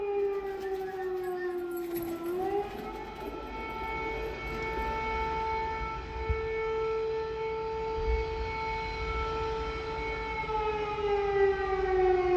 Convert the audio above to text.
(no speech)